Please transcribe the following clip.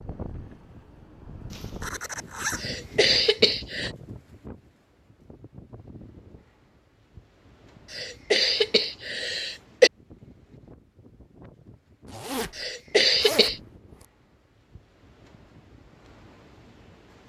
(no speech)